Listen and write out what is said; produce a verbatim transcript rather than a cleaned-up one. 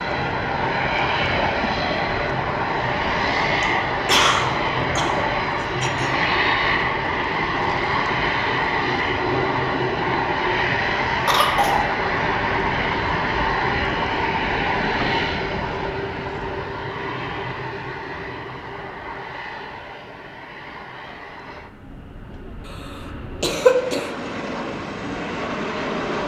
(no speech)